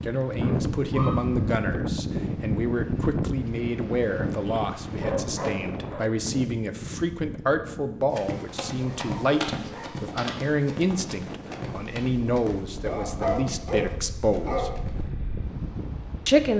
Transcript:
General Ames put him among the gunners, and we were quickly made aware of the loss we had sustained, by receiving a frequent artful ball which seemed to light with unerring instinct on any nose that was the least bit exposed. Chickens